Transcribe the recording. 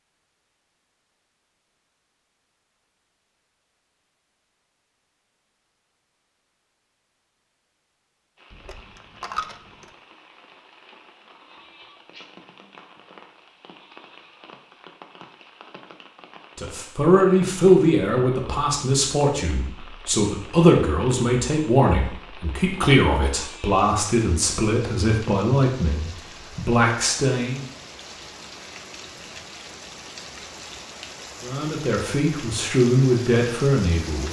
To thoroughly fill the air with the past misfortune, so that other girls may take warning and keep clear of it. Blasted and split as if by lightning. Black stain. Ground at their feet was strewn with dead fir needles.